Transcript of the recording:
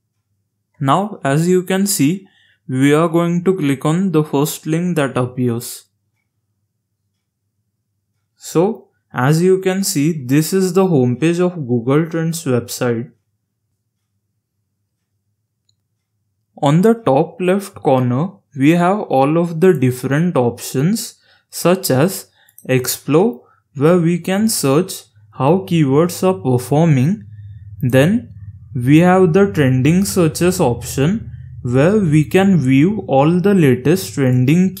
Now, as you can see, we are going to click on the first link that appears. So, as you can see, this is the homepage of Google Trends website. On the top left corner, we have all of the different options such as Explore, where we can search how keywords are performing. Then we have the Trending Searches option, where we can view all the latest trending